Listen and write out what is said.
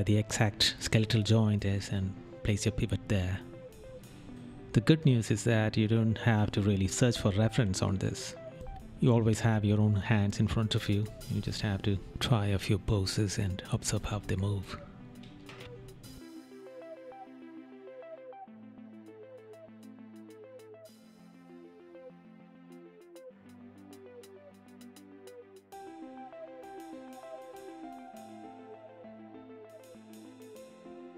the exact skeletal joint is and place your pivot there. The good news is that you don't have to really search for reference on this. You always have your own hands in front of you. You just have to try a few poses and observe how they move.